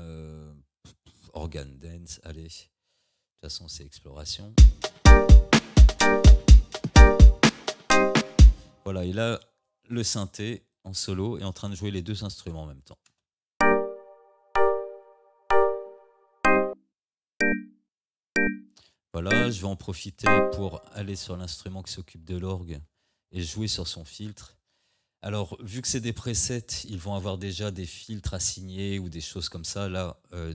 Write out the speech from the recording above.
Organ dance, allez. De toute façon, c'est exploration. Voilà, et là, le synthé en solo est en train de jouer les deux instruments en même temps. Voilà, je vais en profiter pour aller sur l'instrument qui s'occupe de l'orgue et jouer sur son filtre. Alors, vu que c'est des presets, ils vont avoir déjà des filtres assignés ou des choses comme ça. Là,